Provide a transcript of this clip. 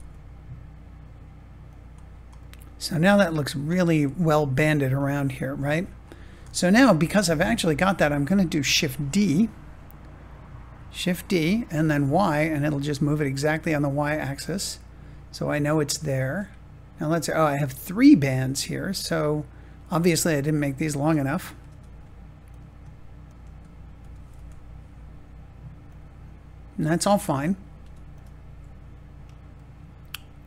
So now that looks really well banded around here, right? So now, because I've actually got that, I'm going to do Shift D, and then Y, and it'll just move it exactly on the Y axis. So I know it's there. Now let's say, oh, I have 3 bands here, so obviously I didn't make these long enough. And that's all fine.